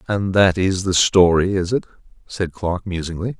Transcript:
"And that is the story, is it?" said Clark musingly.